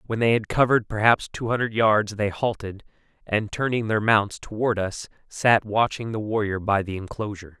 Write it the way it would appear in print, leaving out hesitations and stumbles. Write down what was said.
When they had covered perhaps 200 yards, they halted, and turning their mounts toward us, sat watching the warrior by the enclosure.